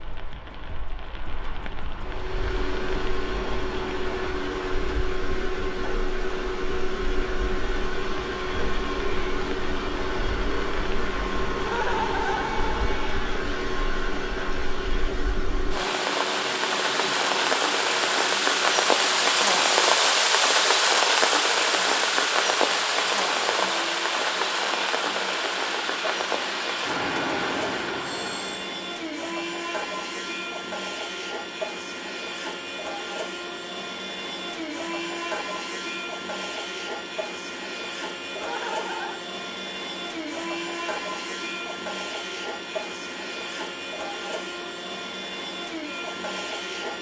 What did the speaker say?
(no speech)